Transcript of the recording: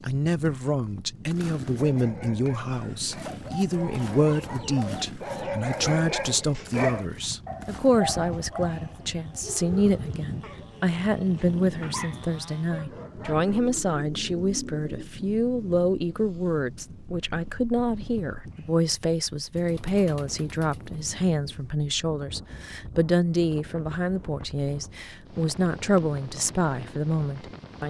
I never wronged any of the women in your house, either in word or deed, and I tried to stop the others. Of course I was glad of the chance to see Nita again. I hadn't been with her since Thursday night. Drawing him aside, she whispered a few low, eager words, which I could not hear. The boy's face was very pale as he dropped his hands from Penny's shoulders, but Dundee, from behind the portieres, was not troubling to spy for the moment.